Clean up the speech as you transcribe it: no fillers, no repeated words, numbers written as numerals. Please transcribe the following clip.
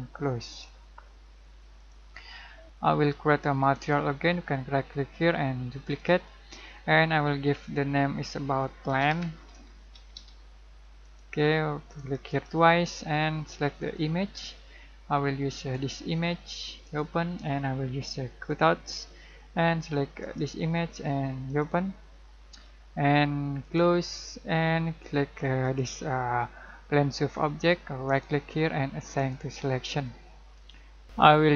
close. I will create a material again. You can right click here and duplicate, and I will give the name is about plan. Okay, click here twice and select the image. I will use this image, open, and I will use cutouts and select this image and open and close, and click this plan surf object, right click here and assign to selection. I will